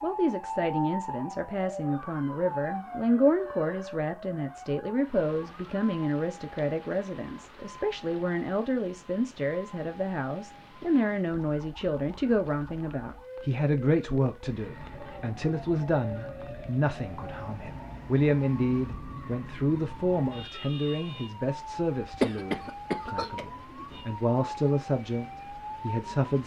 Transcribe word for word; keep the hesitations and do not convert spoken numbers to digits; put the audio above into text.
While these exciting incidents are passing upon the river, Llangorren Court is wrapped in that stately repose, becoming an aristocratic residence, especially where an elderly spinster is head of the house, and there are no noisy children to go romping about. He had a great work to do. Until it was done, nothing could harm him. William, indeed, went through the form of tendering his best service to Louis, placable, and while still a subject, he had suffered